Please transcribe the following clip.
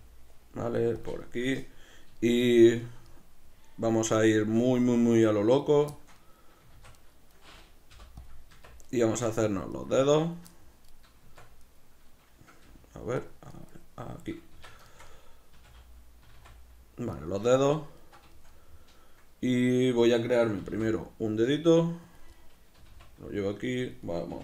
Vale, por aquí. Y vamos a ir muy a lo loco. Y vamos a hacernos los dedos. A ver, aquí. Vale, los dedos. Y voy a crearme primero un dedito. Lo llevo aquí. Vamos